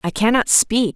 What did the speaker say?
I cannot speak.